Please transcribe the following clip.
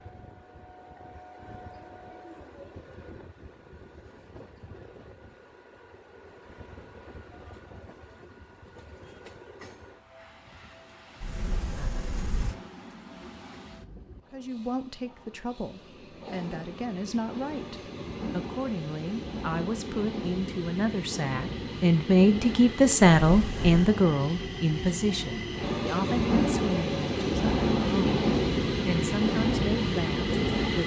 Because you won't take the trouble, and that again is not right. Accordingly, I was put into another sack and made to keep the saddle and the girl in position. We often had swimming matches on our home, and sometimes made laps with